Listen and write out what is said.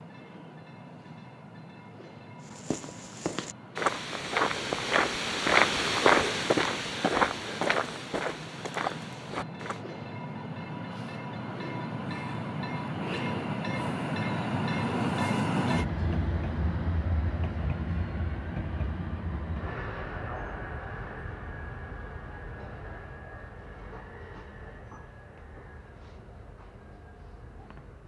(no speech)